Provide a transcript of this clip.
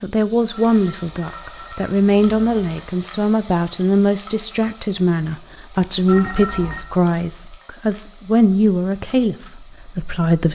But there was one little duck that remained on the lake and swam about in the most distracted manner, uttering piteous cries. "As when you were a caliph," replied the